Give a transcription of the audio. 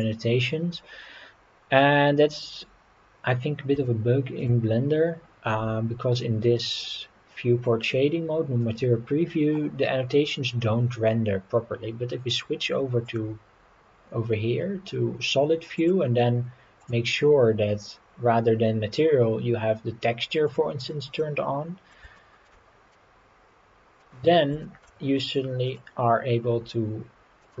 annotations, and that's, I think, a bit of a bug in Blender, because in this viewport shading mode, no material preview, the annotations don't render properly. But if we switch over here to solid view and then make sure that rather than material you have the texture, for instance, turned on, then you suddenly are able to